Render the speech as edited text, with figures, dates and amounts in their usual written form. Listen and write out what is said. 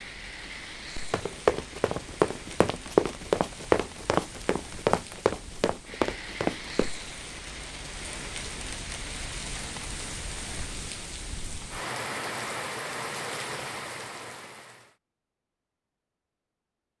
(no speech)